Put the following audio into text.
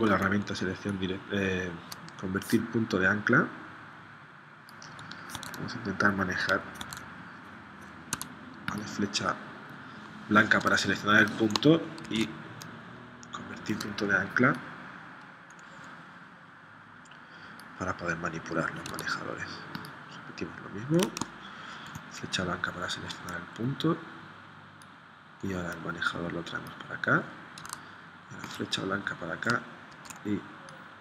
la herramienta selección convertir punto de ancla. Vamos a intentar manejar la flecha blanca para seleccionar el punto y convertir punto de ancla para poder manipular los manejadores. Repetimos lo mismo, flecha blanca para seleccionar el punto y ahora el manejador lo traemos para acá, la flecha blanca para acá y